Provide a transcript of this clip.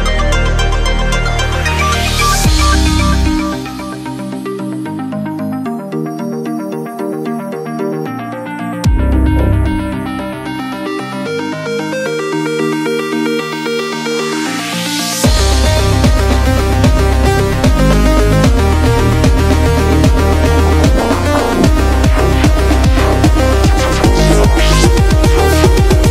(no speech)